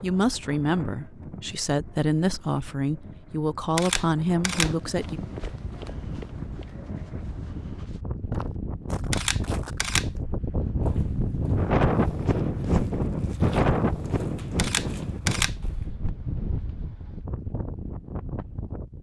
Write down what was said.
"You must remember," she said, "that in this offering you will call upon him who looks at you."